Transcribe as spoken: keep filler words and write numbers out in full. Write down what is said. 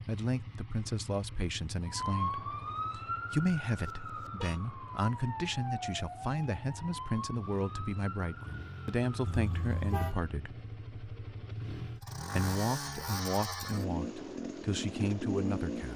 At length the princess lost patience and exclaimed, "You may have it, then, on condition that you shall find the handsomest prince in the world to be my bridegroom." The damsel thanked her and departed, and walked and walked and walked till she came to another castle.